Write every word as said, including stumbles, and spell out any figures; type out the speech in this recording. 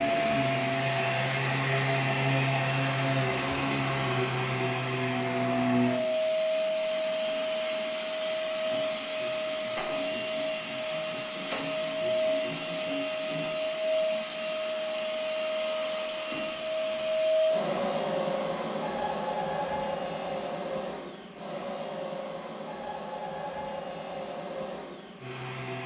(no speech)